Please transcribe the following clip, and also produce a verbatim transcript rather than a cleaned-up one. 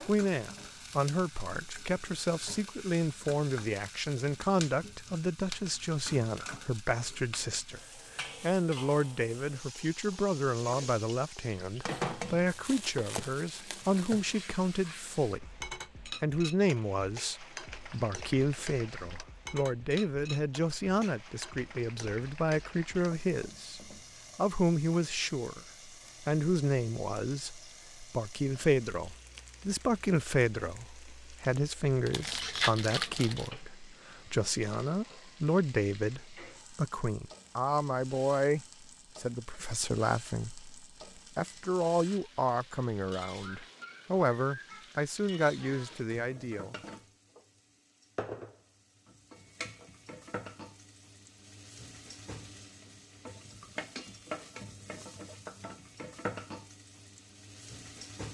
Queen Anne, on her part, kept herself secretly informed of the actions and conduct of the Duchess Josiana, her bastard sister, and of Lord David, her future brother-in-law by the left hand, by a creature of hers on whom she counted fully, and whose name was Barkilphedro. Lord David had Josiana discreetly observed by a creature of his, of whom he was sure, and whose name was Barkilphedro. This Barkilphedro had his fingers on that keyboard. Josiana, Lord David, a queen. "Ah, my boy," said the professor, laughing. "After all, you are coming around." However, I soon got used to the ideal.